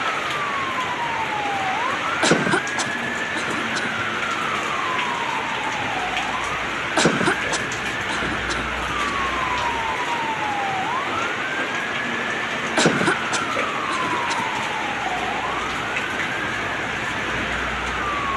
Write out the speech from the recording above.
(no speech)